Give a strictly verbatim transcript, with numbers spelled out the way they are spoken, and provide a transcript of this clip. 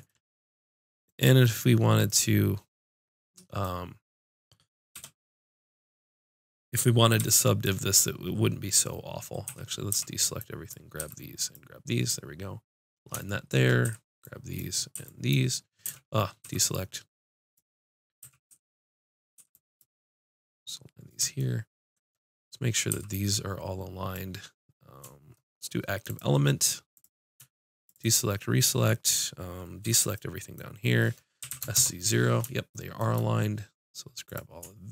And if we wanted to, um, if we wanted to subdiv this, it wouldn't be so awful. Actually, let's deselect everything, grab these and grab these. There we go. Line that there, grab these and these. Ah, deselect. So line these here. Let's make sure that these are all aligned. Um, let's do active element. Deselect, reselect, um, deselect everything down here. S C zero. Yep, they are aligned. So let's grab all of